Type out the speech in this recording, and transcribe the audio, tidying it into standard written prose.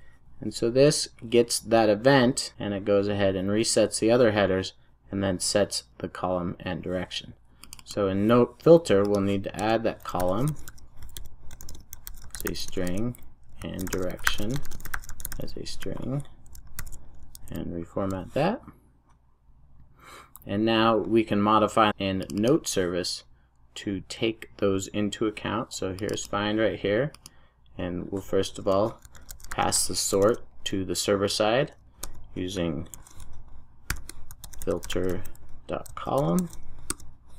And so this gets that event, and it goes ahead and resets the other headers and then sets the column and direction. So in note filter, we'll need to add that column, as a string, and direction as a string, and reformat that. And now we can modify in note service to take those into account. So here's find right here, and we'll first of all pass the sort to the server side using filter.column.